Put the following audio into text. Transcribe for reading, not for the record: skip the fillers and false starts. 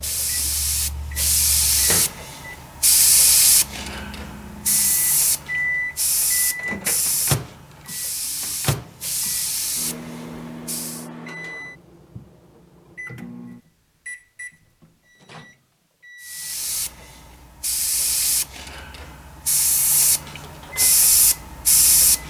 (no speech)